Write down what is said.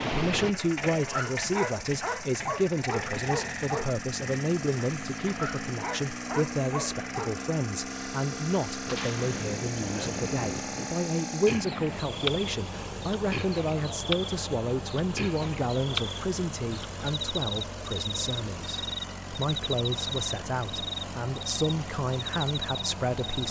Permission to write and receive letters is given to the prisoners for the purpose of enabling them to keep up a connection with their respectable friends, and not that they may hear the news of the day. By a whimsical calculation, I reckoned that I had still to swallow 21 gallons of prison tea and 12 prison sermons. My clothes were set out, and some kind hand had spread a piece